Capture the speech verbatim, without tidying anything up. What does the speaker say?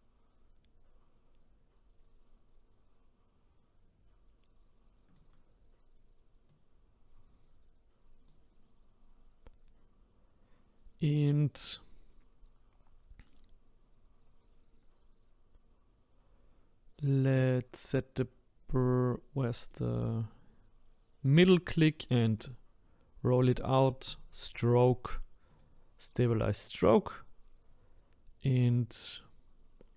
And let's set the where's the middle click and roll it out, stroke, stabilize stroke, and